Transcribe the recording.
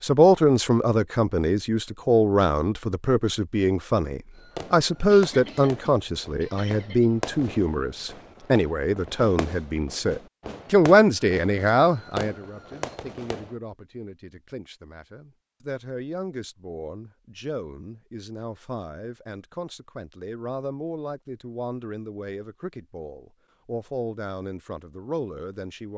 Subalterns from other companies used to call round for the purpose of being funny. I suppose that unconsciously I had been too humorous. Anyway, the tone had been set. "Till Wednesday, anyhow," I interrupted, thinking it a good opportunity to clinch the matter. "That her youngest born, Joan, is now 5, and consequently rather more likely to wander in the way of a cricket ball, or fall down in front of the roller, than she